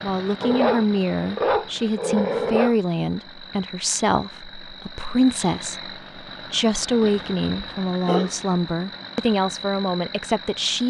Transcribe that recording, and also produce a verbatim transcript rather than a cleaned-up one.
While looking in her mirror, she had seen fairyland and herself, a princess, just awakening from a long slumber. Everything else for a moment, except that she